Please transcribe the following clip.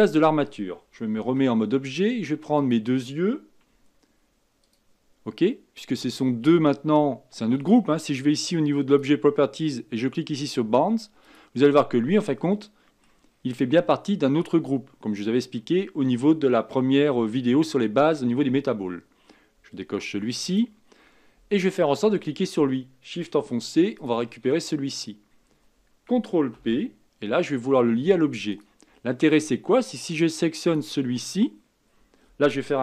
de l'armature. Je me remets en mode objet et je vais prendre mes deux yeux. OK, puisque ce sont deux maintenant, c'est un autre groupe. Hein. Si je vais ici au niveau de l'objet Properties et je clique ici sur Bounds, vous allez voir que lui, en fin de compte, il fait bien partie d'un autre groupe, comme je vous avais expliqué au niveau de la première vidéo sur les bases au niveau des métaballs. Je décoche celui-ci et je vais faire en sorte de cliquer sur lui. Shift enfoncé, on va récupérer celui-ci. CTRL P, et là je vais vouloir le lier à l'objet. L'intérêt c'est quoi? C'est si je sélectionne celui-ci, là je vais faire